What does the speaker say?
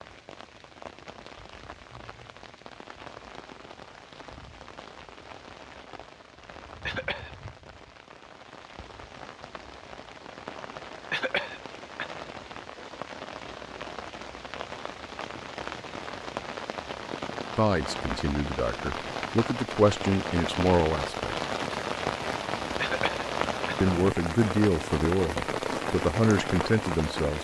Besides, continued the doctor, look at the question in its moral aspect. It's been worth a good deal for the oil, but the hunters contented themselves